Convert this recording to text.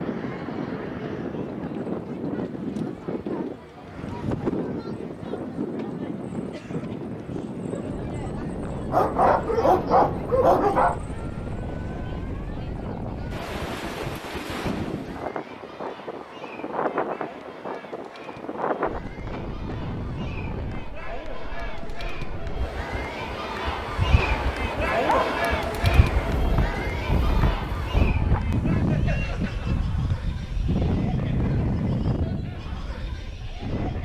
(no speech)